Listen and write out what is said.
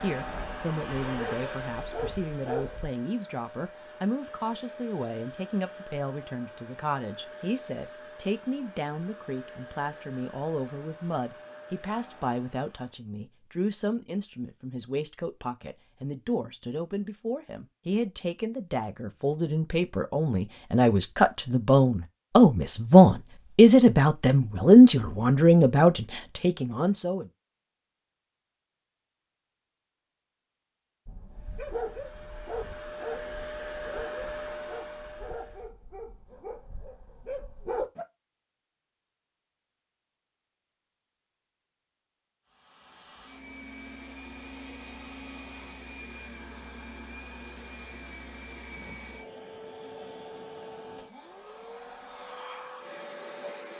Here, somewhat late in the day perhaps, perceiving that I was playing eavesdropper, I moved cautiously away, and taking up the pail, returned to the cottage. He said, "Take me down the creek and plaster me all over with mud." He passed by without touching me, drew some instrument from his waistcoat pocket, and the door stood open before him. He had taken the dagger, folded in paper only, and I was cut to the bone. "Oh, Miss Vaughan, is it about them willains you're wandering about and taking on so?"